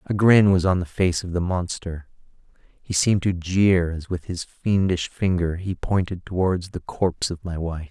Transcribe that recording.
A grin was on the face of the monster. He seemed to jeer as with his fiendish finger he pointed towards the corpse of my wife.